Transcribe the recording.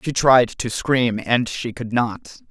She tried to scream, and she could not.